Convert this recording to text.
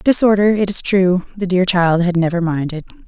Disorder, it is true, the dear child had never minded.